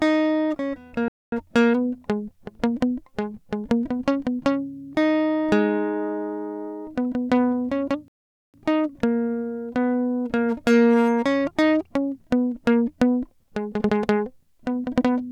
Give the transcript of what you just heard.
(no speech)